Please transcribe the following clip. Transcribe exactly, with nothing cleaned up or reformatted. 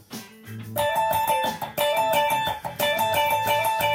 (no speech)